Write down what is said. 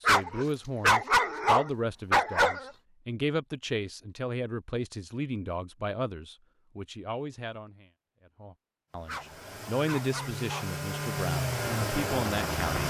so he blew his horn, called the rest of his dogs, and gave up the chase until he had replaced his leading dogs by others, which he always had on hand at Holland. Knowing the disposition of Mr. Brown and the people in that county,